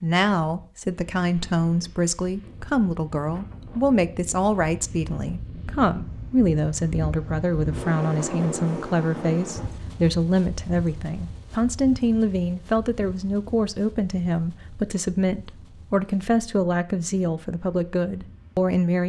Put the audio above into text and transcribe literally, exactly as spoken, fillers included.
"Now," said the kind tones briskly, "come, little girl, we'll make this all right speedily." "Come, really though," said the elder brother with a frown on his handsome, clever face. "There's a limit to everything." Constantine Levin felt that there was no course open to him but to submit, or to confess to a lack of zeal for the public good, or in Mary